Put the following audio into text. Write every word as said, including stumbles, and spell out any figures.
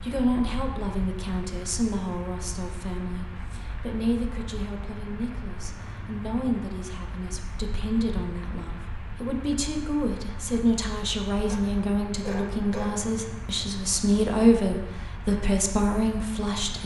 You could not help loving the Countess and the whole Rostov family, but neither could you help loving Nicholas and knowing that his happiness depended on that love. It would be too good, said Natasha, raising and going to the looking glasses. Ashes were smeared over the perspiring, flushed